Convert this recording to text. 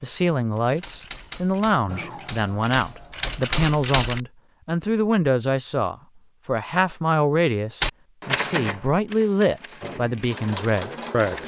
The ceiling lights in the lounge then went out. The panels opened, and through the windows I saw, for a half-mile radius, the sea brightly lit by the beacon's rays.